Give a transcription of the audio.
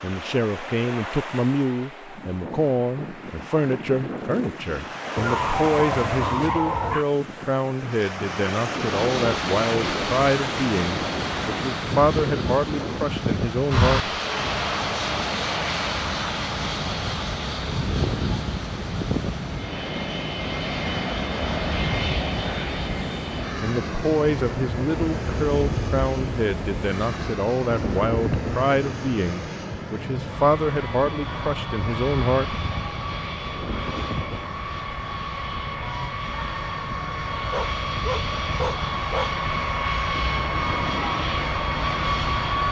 And the sheriff came and took my mule and my corn and furniture. Furniture? From the poise of his little pearl-crowned head did there not sit all that wild pride of being which his father had hardly crushed in his own heart? In the poise of his little pearl-crowned head did there not sit all that wild pride of being which his father had hardly crushed in his own heart?